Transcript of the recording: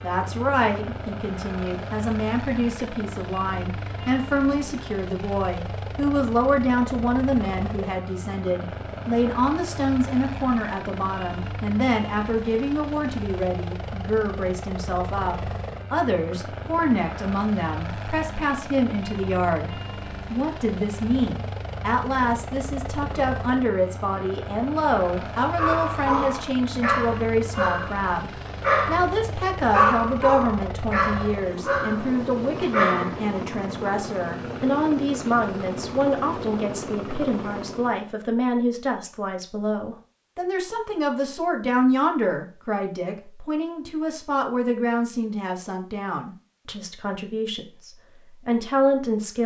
"That's right," he continued, as a man produced a piece of line and firmly secured the boy, who was lowered down to one of the men who had descended, laid on the stones in a corner at the bottom, and then, after giving a word to be ready, Gur braced himself up. Others, Hornecht among them, pressed past him into the yard. What did this mean? At last this is tucked up under its body, and lo, our little friend has changed into a very small crab. Now this Pekka held the government 20 years, and proved a wicked man and a transgressor. And on these monuments one often gets the epitomized life of the man whose dust lies below. "Then there's something of the sort down yonder," cried Dick, pointing to a spot where the ground seemed to have sunk down. "Just contributions, and talent and skill.